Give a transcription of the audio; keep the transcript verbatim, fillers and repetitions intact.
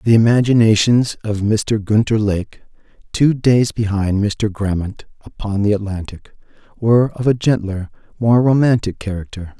The Imaginations of Mister Gunter Lake, two days behind Mister Grammont upon the Atlantic, were of a gentler, more romantic character.